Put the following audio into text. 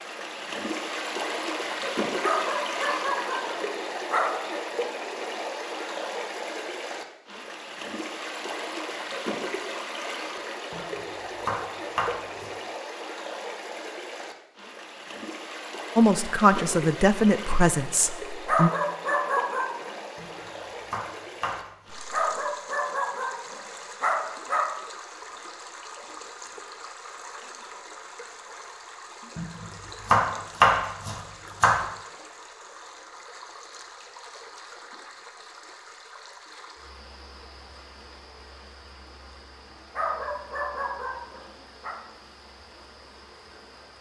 Almost conscious of a definite presence.